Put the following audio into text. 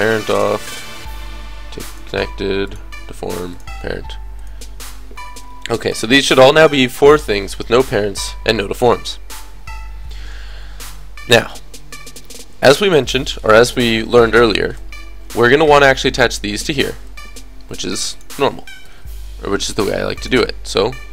Parent off, take connected, deform, parent. Okay, so these should all now be 4 things with no parents and no deforms. Now, as we mentioned, or as we learned earlier, we're going to want to actually attach these to here, which is normal, or which is the way I like to do it. So